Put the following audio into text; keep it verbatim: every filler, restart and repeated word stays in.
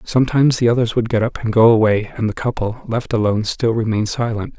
Sometimes the others would get up and go away, and the couple, left alone, still remained silent.